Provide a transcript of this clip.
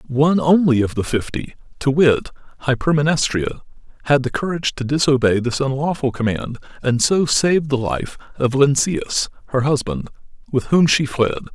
One only of the 50, to wit, Hypermnestra, had the courage to disobey this unlawful command, and so saved the life of Lynceus, her husband, with whom she fled.